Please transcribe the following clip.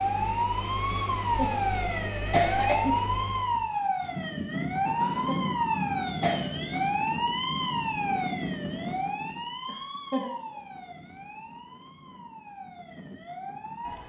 (no speech)